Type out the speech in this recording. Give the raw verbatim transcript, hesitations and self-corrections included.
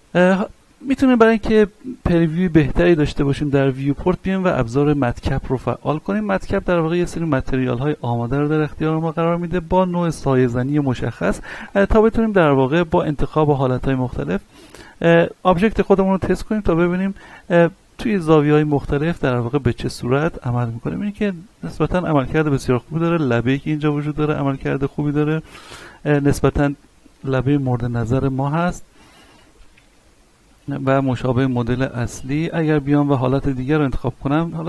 میتونیم برای اینکه پریویو بهتری داشته باشیم در ویوپورت بیایم و ابزار مدکپ رو فعال کنیم. مدکپ در واقع یه سری متریال های آماده رو در اختیار ما قرار میده با نوع سایه‌زنی مشخص تا بتونیم در واقع با انتخاب حالت های مختلف آبجکت خودمون رو تست کنیم تا ببینیم توی زاویه‌های مختلف در واقع به چه صورت عمل می‌کنه. اینه که نسبتاً عملکرد بسیار خوبی داره، لبه‌ای که اینجا وجود داره عملکرد خوبی داره، نسبتاً لبه مورد نظر ما هست و مشابه مدل اصلی. اگر بیام و حالت دیگر رو انتخاب کنم،